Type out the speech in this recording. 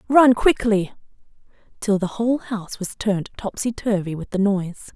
Run quickly!" till the whole house was turned topsy-turvy with the noise.